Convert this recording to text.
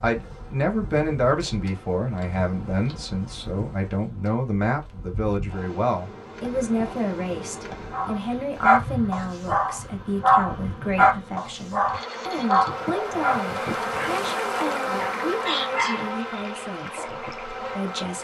I'd never been in Darbison before, and I haven't been since, so I don't know the map of the village very well. It was never erased, and Henry often now looks at the account with great affection. And $1, cash from Henry, $3.85 by Jessica.